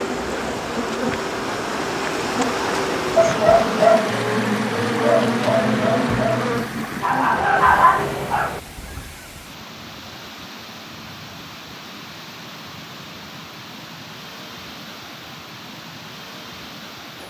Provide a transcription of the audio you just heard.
(no speech)